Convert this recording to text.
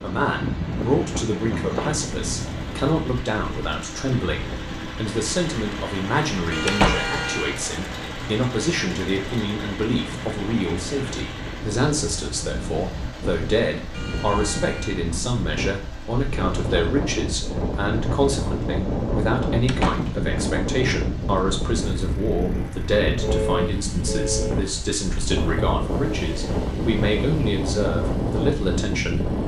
A man, brought to the brink of a precipice, cannot look down without trembling, and the sentiment of imaginary danger actuates him, in opposition to the opinion and belief of real safety. His ancestors, therefore, though dead, are respected in some measure on account of their riches, and consequently, without any kind of expectation, are as prisoners of war the dead to find instances of this disinterested regard for riches. We may only observe the little attention